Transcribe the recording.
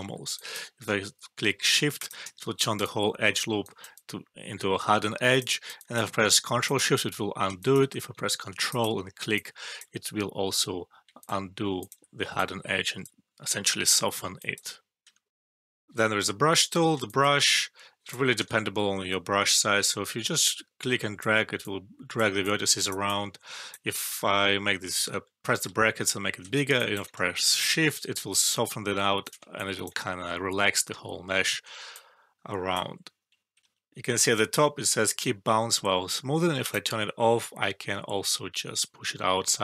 normals. If I click Shift, it will turn the whole edge loop into a hardened edge, and if I press Ctrl Shift, it will undo it. If I press Ctrl and click, it will also undo the hardened edge and essentially soften it. Then there is a brush tool. The brush is really dependable on your brush size, so if you just click and drag, it will drag the vertices around. If I make this, press the brackets and make it bigger, and if I press Shift, it will soften it out and it will kind of relax the whole mesh around. You can see at the top it says keep bounce while smoothing. If I turn it off, I can also just push it outside.